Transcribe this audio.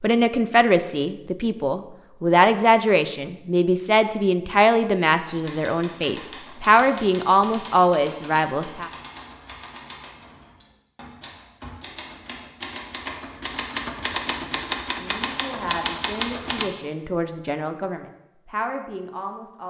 But in a confederacy, the people, without exaggeration, may be said to be entirely the masters of their own fate, power being almost always the rival of power. People have the same disposition towards the general government, power being almost always